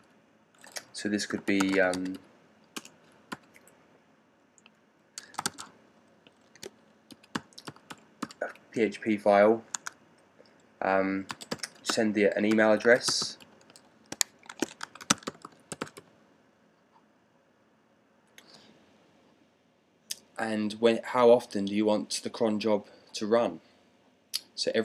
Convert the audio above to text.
So this could be PHP file, send an email address, and how often do you want the cron job to run. So